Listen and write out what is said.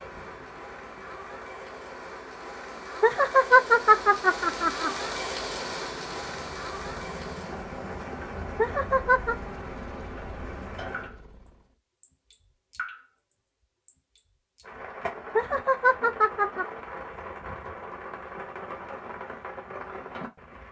(no speech)